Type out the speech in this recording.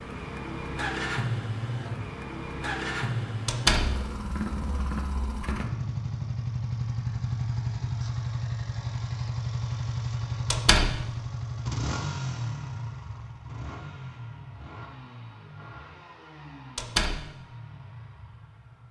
(no speech)